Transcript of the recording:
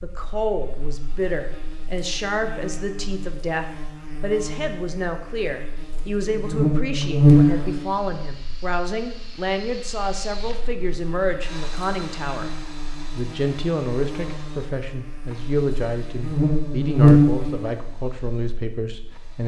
The cold was bitter, as sharp as the teeth of death, but his head was now clear. He was able to appreciate what had befallen him. Rousing, Lanyard saw several figures emerge from the conning tower. The genteel and aristocratic profession has eulogized him, leading articles of agricultural newspapers